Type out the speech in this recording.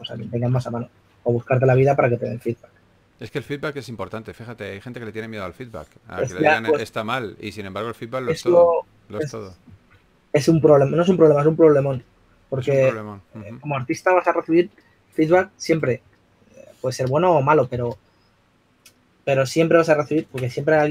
o sea, que tengan más a mano. O buscarte la vida para que te den feedback. Es que el feedback es importante, fíjate, hay gente que le tiene miedo al feedback, a que le digan está mal, y sin embargo el feedback lo es todo. Es un problema, no es un problema, es un problemón. Porque como artista vas a recibir feedback siempre. Puede ser bueno o malo, pero siempre vas a recibir, porque siempre hay